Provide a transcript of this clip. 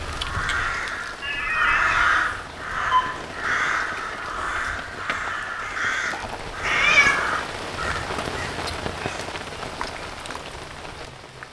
(no speech)